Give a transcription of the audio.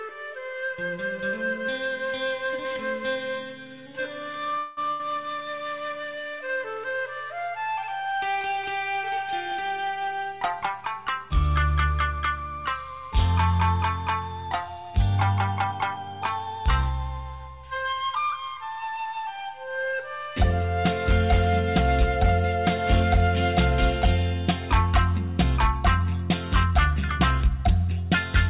(no speech)